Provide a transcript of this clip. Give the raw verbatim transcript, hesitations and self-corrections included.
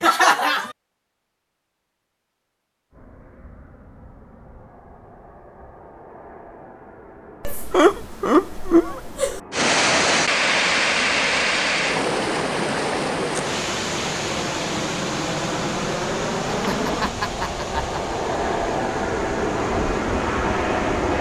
(no speech)